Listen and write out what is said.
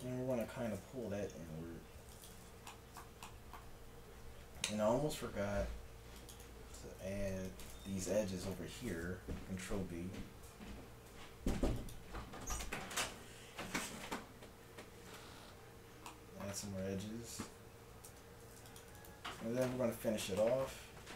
And we want to kind of pull that inward. And I almost forgot to add these edges over here. Control B. Add some more edges. And then we're going to finish it off.